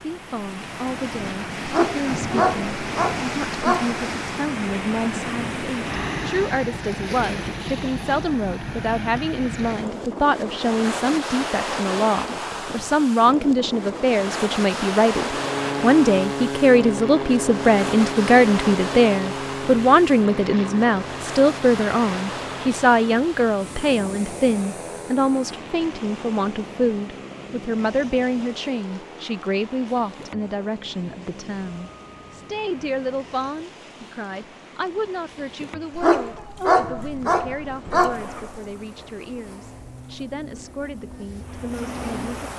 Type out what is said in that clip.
You are, all the day, truly speaking, I've not been able to tell you of my sad fate. True artist as he was, Dickens seldom wrote without having in his mind the thought of showing some defect in the law, or some wrong condition of affairs which might be righted. One day he carried his little piece of bread into the garden to eat it there, but wandering with it in his mouth still further on, he saw a young girl, pale and thin, and almost fainting for want of food. With her mother bearing her train, she gravely walked in the direction of the town. "Stay, dear little fawn," he cried. "I would not hurt you for the world." But the wind carried off the words before they reached her ears. She then escorted the queen to the most magnificent